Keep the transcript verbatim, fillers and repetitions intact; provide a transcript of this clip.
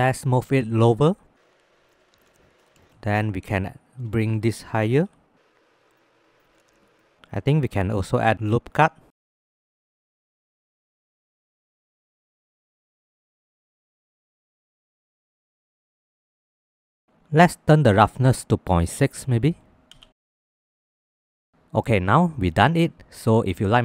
Let's move it lower. Then we can bring this higher. I think we can also add loop cut. Let's turn the roughness to zero point six maybe. Okay, now we done it. So if you like